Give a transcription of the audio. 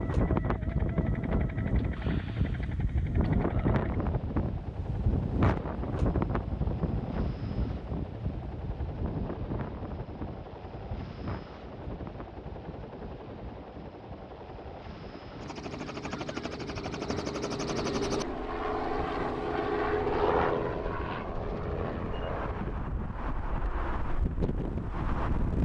(no speech)